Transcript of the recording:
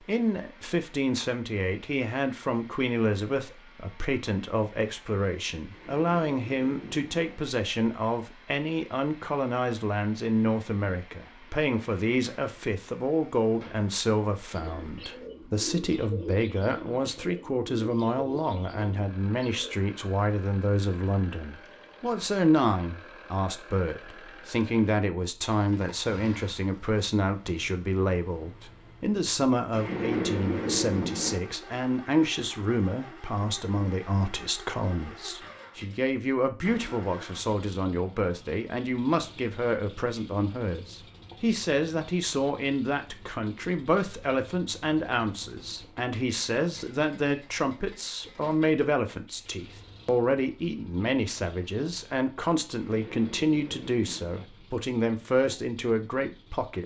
In 1578 he had from Queen Elizabeth a patent of exploration, allowing him to take possession of any uncolonized lands in North America, paying for these 1/5 of all gold and silver found. The city of Bega was 3/4 of a mile long and had many streets wider than those of London. "What's her name?" asked Bert, thinking that it was time that so interesting a personality should be labelled. In the summer of 1876, an anxious rumour passed among the artist colonists. "She gave you a beautiful box of soldiers on your birthday, and you must give her a present on hers. He says that he saw in that country both elephants and ounces, and he says that their trumpets are made of elephants' teeth. Already eaten many savages, and constantly continue to do so, putting them first into a great pocket